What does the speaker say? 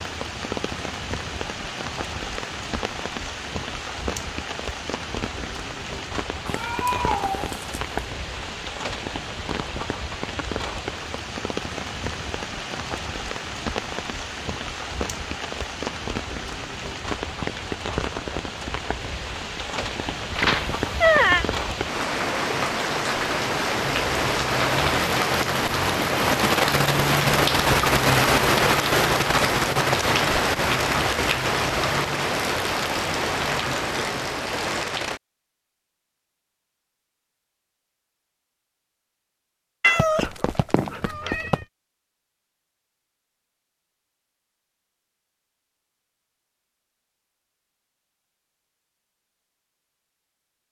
(no speech)